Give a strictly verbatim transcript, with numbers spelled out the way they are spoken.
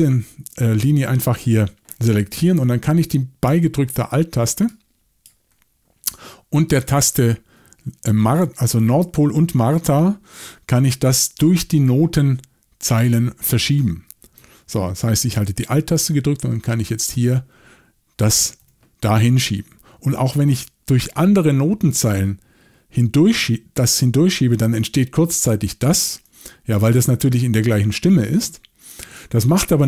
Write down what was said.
äh, Linie einfach hier selektieren und dann kann ich die beigedrückte Alt-Taste und der Taste äh, Mar also Nordpol und Martha kann ich das durch die Notenzeilen verschieben. So, das heißt, ich halte die Alt-Taste gedrückt und dann kann ich jetzt hier das dahin schieben. Und auch wenn ich durch andere Notenzeilen hindurch, das hindurchschiebe, dann entsteht kurzzeitig das, ja, weil das natürlich in der gleichen Stimme ist. Das macht aber